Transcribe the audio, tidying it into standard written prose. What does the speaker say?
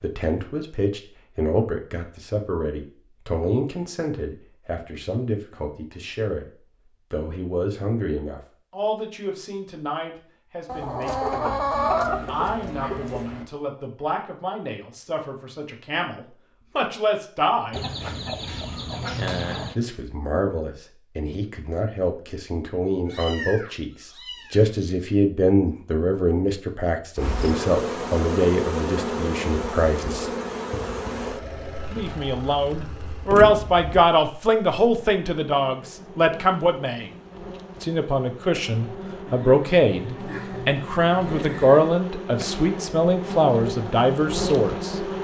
The tent was pitched, and Olbrych got the supper ready. Toline consented, after some difficulty, to share it, though he was hungry enough. All that you have seen tonight has been make-believe. I'm not the woman to let the black of my nails suffer for such a camel, much less die. This was marvelous, and he could not help kissing Toline on both cheeks, just as if he had been the Reverend Mr. Paxton himself on the day of the distribution of prizes. Leave me alone, or else, by God, I'll fling the whole thing to the dogs, let come what may. Sitting upon a cushion, a brocade, and crowned with a garland of sweet-smelling flowers of divers sorts,